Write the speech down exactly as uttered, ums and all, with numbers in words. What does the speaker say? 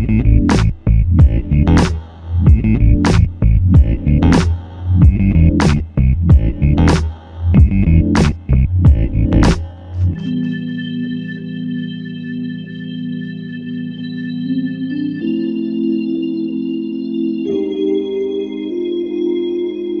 (no speech)